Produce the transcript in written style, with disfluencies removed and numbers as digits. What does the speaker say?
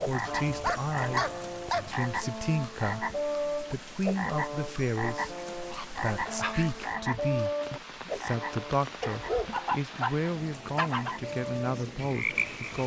Fortiste-eyed Principinka, the queen of the fairies that speak to thee, said the doctor. Is where we're going to get another boat to go